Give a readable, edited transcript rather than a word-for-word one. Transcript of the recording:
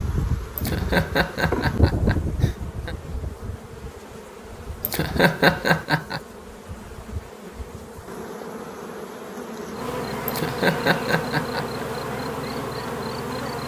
(no speech)